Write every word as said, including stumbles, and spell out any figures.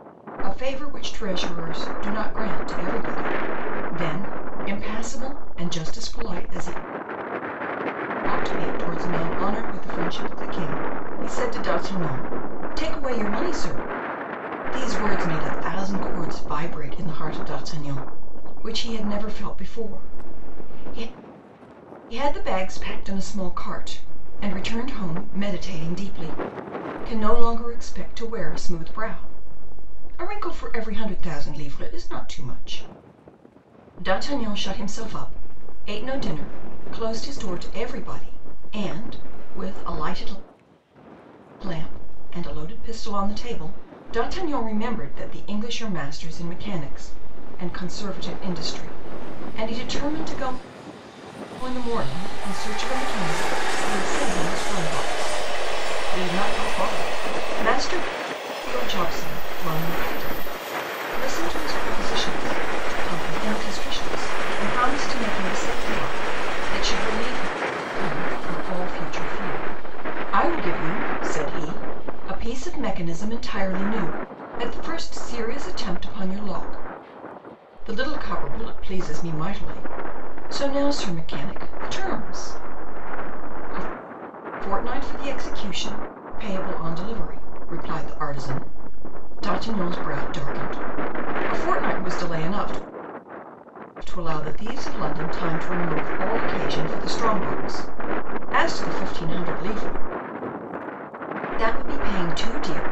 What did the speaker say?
a favor which treasurers do not grant to everybody. Then, impassible and just as polite as he ought to be towards a man honored with the friendship of the king, he said to D'Artagnan, "Take away your money, sir." These words made a thousand chords vibrate in the heart of D'Artagnan, which he had never felt before. He, he had the bags packed in a small cart, and returned home meditating deeply. Can no longer expect to wear a smooth brow. A wrinkle for every hundred thousand livres is not too much. D'Artagnan shut himself up, ate no dinner, closed his door to everybody, and, with a lighted lamp and a loaded pistol on the table, D'Artagnan remembered that the English are masters in mechanics and conservative industry, and he determined to go in the morning in search of a mechanic who would save him his strong box. He did not go far. Master Lord Jobson, alone in the factory, listened to his propositions to comprehend his wishes, and promised to make him a safety lock that should relieve him from all future fear. "I will give you," said he, "a piece of mechanism entirely new, at the first serious attempt upon your lock. The little copper bullet pleases me mightily. So now, Sir Mechanic, the terms. A fortnight for the execution, payable on delivery," replied the artisan. D'Artagnan's brow darkened. A fortnight was delay enough to allow the thieves of London time to remove all occasion for the strong-box. As to the fifteen hundred livres, that would be paying too dear